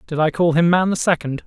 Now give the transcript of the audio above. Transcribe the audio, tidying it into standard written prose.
Did I call him Man the Second?